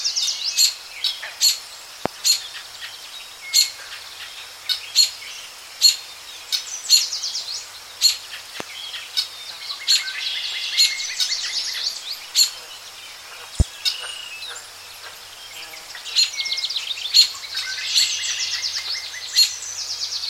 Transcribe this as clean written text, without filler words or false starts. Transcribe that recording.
(no speech)